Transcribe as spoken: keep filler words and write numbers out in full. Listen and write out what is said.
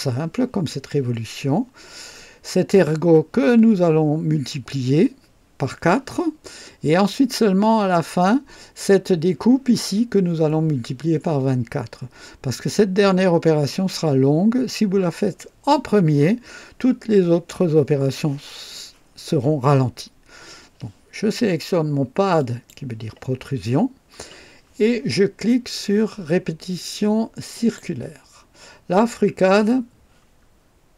simple comme cette révolution. Cet ergot que nous allons multiplier par quatre, et ensuite seulement à la fin, cette découpe ici que nous allons multiplier par vingt-quatre. Parce que cette dernière opération sera longue. Si vous la faites en premier, toutes les autres opérations seront ralenties. Donc, je sélectionne mon pad, qui veut dire protrusion, et je clique sur répétition circulaire. La FreeCAD